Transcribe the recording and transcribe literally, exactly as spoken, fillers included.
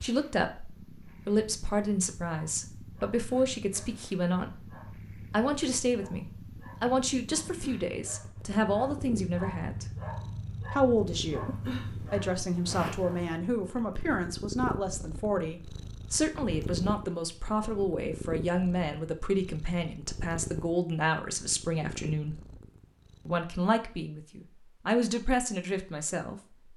She looked up, her lips parted in surprise, but before she could speak he went on. I want you to stay with me. I want you, just for a few days, to have all the things you've never had. How old is you? Addressing himself to a man who, from appearance, was not less than forty. Certainly it was not the most profitable way for a young man with a pretty companion to pass the golden hours of a spring afternoon. One can like being with you. I was depressed and adrift myself.